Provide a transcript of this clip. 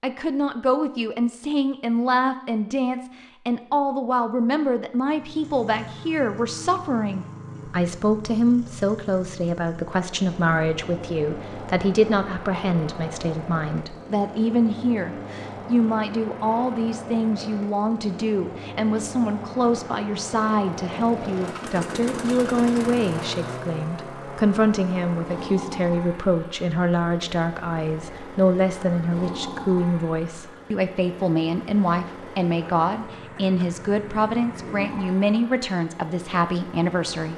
I could not go with you and sing and laugh and dance and all the while remember that my people back here were suffering. I spoke to him so closely about the question of marriage with you that he did not apprehend my state of mind. That even here, you might do all these things you long to do, and with someone close by your side to help you. Doctor, you are going away, she exclaimed, confronting him with accusatory reproach in her large dark eyes, no less than in her rich cooing voice. You a faithful man and wife, and may God, in his good providence, grant you many returns of this happy anniversary.